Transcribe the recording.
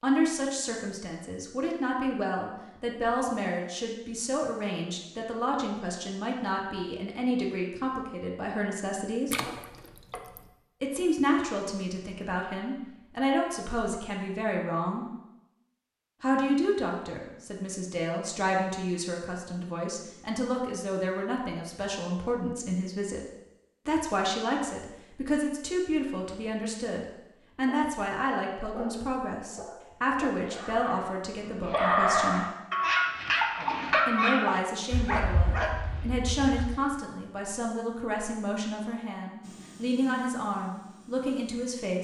Under such circumstances, would it not be well that Belle's marriage should be so arranged that the lodging question might not be in any degree complicated by her necessities? It seems natural to me to think about him, and I don't suppose it can be very wrong. "How do you do, Doctor?" said Mrs. Dale, striving to use her accustomed voice, and to look as though there were nothing of special importance in his visit. That's why she likes it, because it's too beautiful to be understood, and that's why I like Pilgrim's Progress. After which Belle offered to get the book in question. In no wise ashamed of her love, and had shown it constantly by some little caressing motion of her hand, leaning on his arm, looking into his face,